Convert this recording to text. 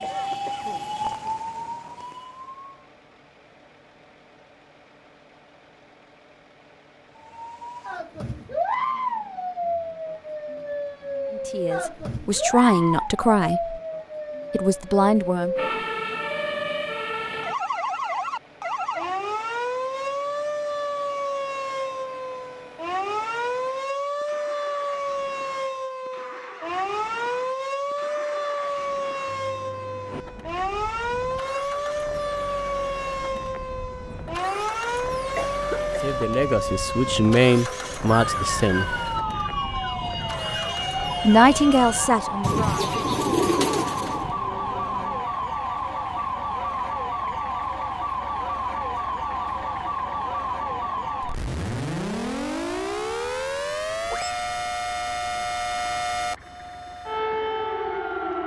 Tears, was trying not to cry. It was the blind worm. Save the legacies which remain marks the same. The nightingale sat on the rock.